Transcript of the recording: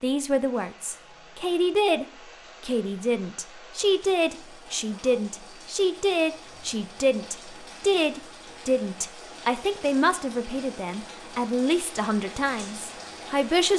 These were the words. Katie did. Katie didn't. She did. She didn't. She did. She didn't. Did. Didn't. I think they must have repeated them at least 100 times. High bushes